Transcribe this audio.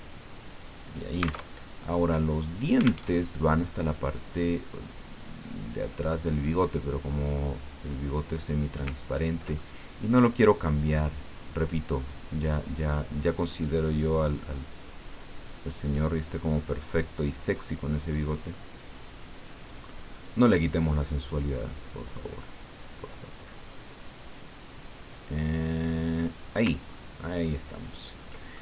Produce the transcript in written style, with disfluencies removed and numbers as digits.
Y ahí. Ahora los dientes van hasta la parte de atrás del bigote, pero como el bigote es semitransparente y no lo quiero cambiar, repito, ya considero yo al señor como perfecto y sexy con ese bigote. No le quitemos la sensualidad, por favor. Ahí estamos.